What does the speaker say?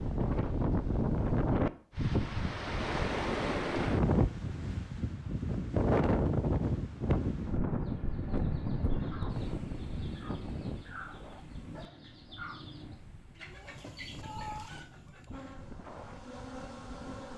(no speech)